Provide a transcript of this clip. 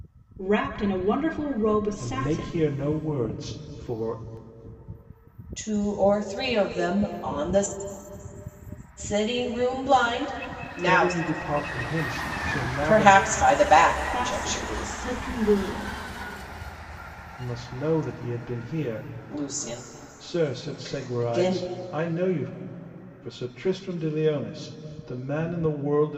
wrapped in a wonderful robe of satin. Make here no words, for 2 or 3 of them on the sitting room blind. Now, perhaps by the back, conjectured Ruth. You must know that he had been here. Lucian. Sir, said Segwarides, I know you for Sir Tristram de Lyonesse, the man in the world